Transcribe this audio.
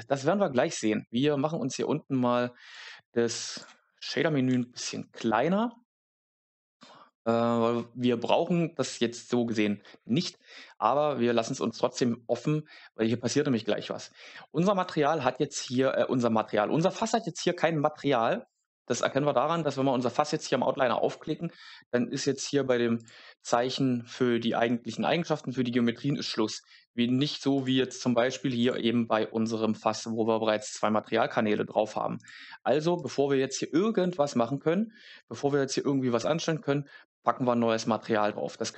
Das werden wir gleich sehen. Wir machen uns hier unten mal das Shader-Menü ein bisschen kleiner. Wir brauchen das jetzt so gesehen nicht, aber wir lassen es uns trotzdem offen, weil hier passiert nämlich gleich was. Unser Material hat jetzt hier, unser Fass hat jetzt hier kein Material. Das erkennen wir daran, dass wenn wir unser Fass jetzt hier am Outliner aufklicken, dann ist jetzt hier bei dem Zeichen für die eigentlichen Eigenschaften, für die Geometrien ist Schluss. Nicht so wie jetzt zum Beispiel hier eben bei unserem Fass, wo wir bereits 2 Materialkanäle drauf haben. Also bevor wir jetzt hier irgendwas machen können, bevor wir jetzt hier irgendwie was anstellen können, packen wir ein neues Material drauf. Das